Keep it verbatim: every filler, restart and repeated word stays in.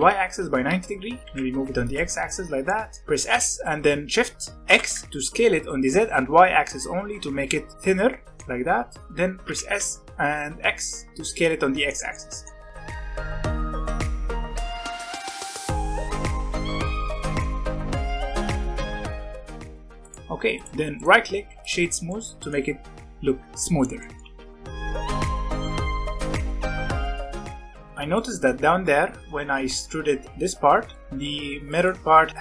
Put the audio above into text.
y-axis by ninety degree, maybe move it on the x-axis like that, press S and then shift X to scale it on the Z and y-axis only to make it thinner like that, then press S and X to scale it on the x-axis. Okay, then right click, shade smooth to make it look smoother. I noticed that down there, when I extruded this part, the mirror part